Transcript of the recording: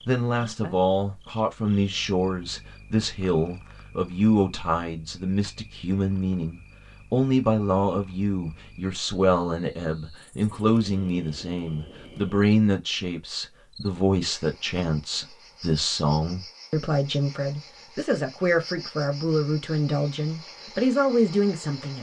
Then last of all, caught from these shores, this hill, of you, O tides, the mystic human meaning, only by law of you, your swell and ebb, enclosing me the same, the brain that shapes, the voice that chants, this song, replied Jimfred. This is a queer freak for our Boolooroo to indulge in, but he's always doing something